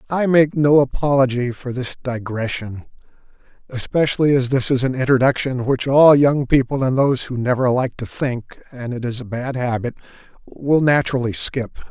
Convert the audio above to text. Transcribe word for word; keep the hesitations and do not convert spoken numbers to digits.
I make no apology for this digression, especially as this is an introduction which all young people and those who never like to think, and it is a bad habit, will naturally skip.